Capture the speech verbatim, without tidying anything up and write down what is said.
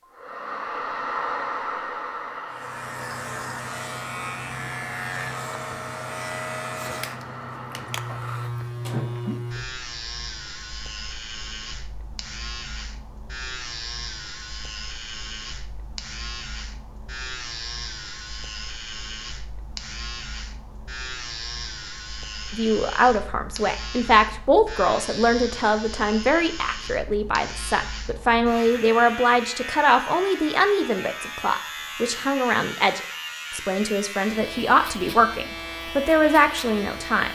You out of harm's way. In fact, both girls had learned to tell the time very accurately by the sun, but finally they were obliged to cut off only the uneven bits of cloth, which hung around the edges. He explained to his friend that he ought to be working, but there was actually no time.